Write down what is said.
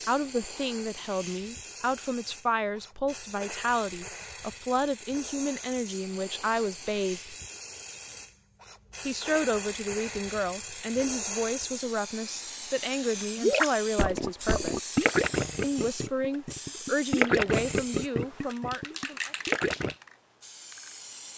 Out of the thing that held me, out from its fires pulsed vitality, a flood of inhuman energy in which I was bathed. He strode over to the weeping girl, and in his voice was a roughness that angered me until I realized his purpose. In whispering, urging me away from you, from Martin, from